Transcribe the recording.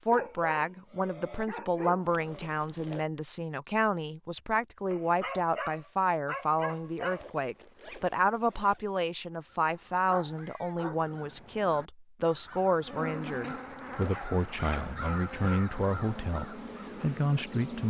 Fort Bragg, one of the principal lumbering towns in Mendocino County, was practically wiped out by fire following the earthquake. But out of a population of 5,000, only one was killed, though scores were injured. For the poor child, on returning to our hotel, had gone straight to